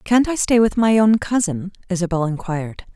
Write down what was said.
"Can't I stay with my own cousin?" Isabel inquired.